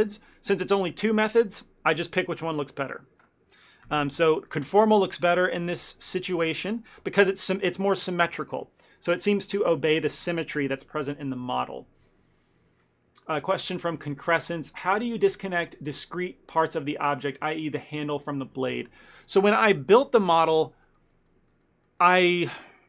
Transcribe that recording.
Since it's only 2 methods, I just pick which one looks better. So conformal looks better in this situation because it's more symmetrical. So it seems to obey the symmetry that's present in the model. A question from Concrescence: how do you disconnect discrete parts of the object, i.e. the handle from the blade? So when I built the model, I